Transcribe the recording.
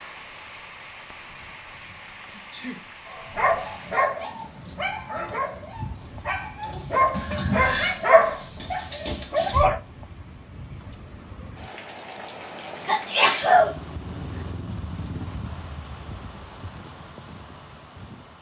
Two.